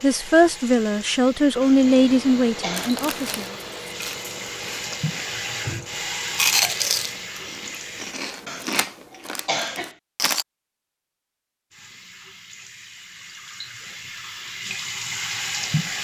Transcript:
His first villa shelters only ladies-in-waiting and officers.